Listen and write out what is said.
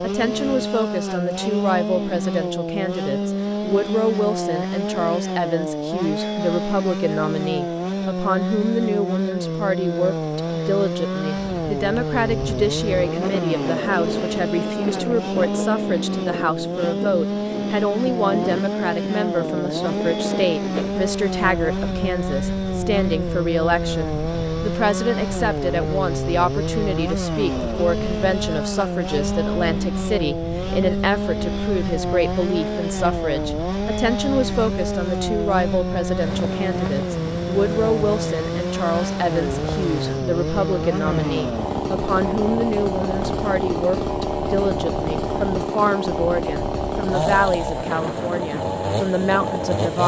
Attention was focused on the two rival presidential candidates, Woodrow Wilson and Charles Evans Hughes, the Republican nominee, upon whom the new Woman's Party worked diligently. The Democratic Judiciary Committee of the House, which had refused to report suffrage to the House for a vote, had only one Democratic member from a suffrage state, Mr. Taggart of Kansas, standing for re-election. The president accepted at once the opportunity to speak before a convention of suffragists in Atlantic City in an effort to prove his great belief in suffrage. Attention was focused on the two rival presidential candidates, Woodrow Wilson and Charles Evans Hughes, the Republican nominee, upon whom the new Woman's Party worked diligently, from the farms of Oregon, from the valleys of California, from the mountains of Nevada.